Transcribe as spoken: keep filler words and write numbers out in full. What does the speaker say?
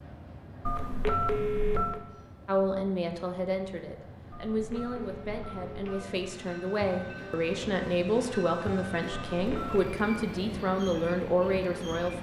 Towel and mantle had entered it, and was kneeling with bent head and with face turned away. Oration at Naples to welcome the French king, who would come to dethrone the learned orator's royal